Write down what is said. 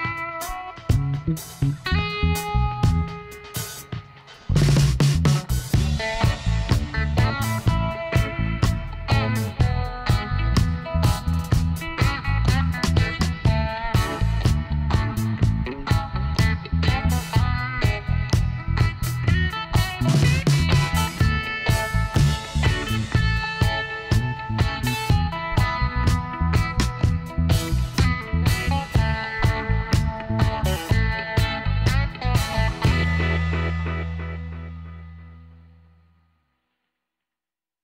(no speech)